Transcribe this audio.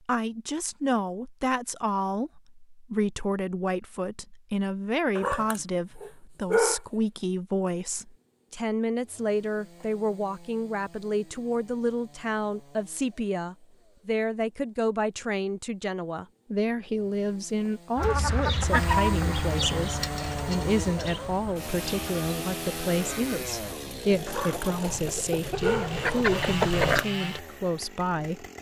I just know, that's all, retorted Whitefoot in a very positive, though squeaky voice. 10 minutes later, they were walking rapidly toward the little town of Sepia. There they could go by train to Genoa. There he lives in all sorts of hiding places, and isn't at all particular what the place is, if it promises safety and food can be obtained close by.